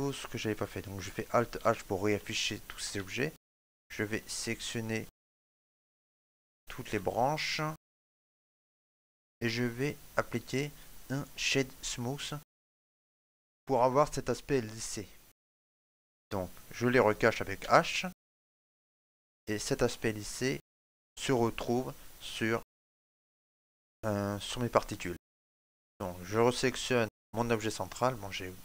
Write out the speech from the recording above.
ce que j'avais pas fait. Donc je fais Alt H pour réafficher tous ces objets. Je vais sélectionner toutes les branches et je vais appliquer un Shade Smooth pour avoir cet aspect lissé. Donc je les recache avec H et cet aspect lissé se retrouve sur mes particules. Donc je resélectionne mon objet central. Bon, j'ai